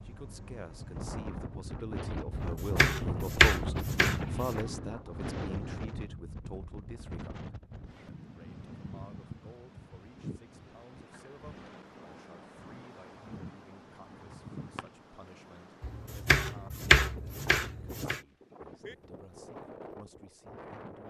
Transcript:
She could scarce conceive the possibility of her will being opposed, far less that of its being treated with total disregard. The rate of a mark of gold for each 6 pounds of silver, thou shalt free thy unbelieving carcass from such punishment as the heart of the Deborah must receive.